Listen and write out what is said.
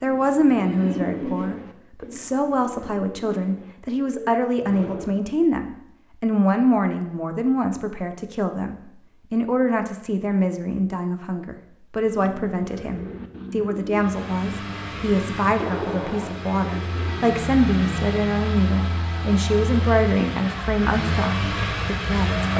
There was a man who was very poor, but so well supplied with children that he was utterly unable to maintain them, and one morning more than once prepared to kill them, in order not to see their misery in dying of hunger. But his wife prevented him. See where the damsel was. He espied her with a piece of water, like sunbeams threaded on a needle, and she was embroidering at a frame unstuck with threads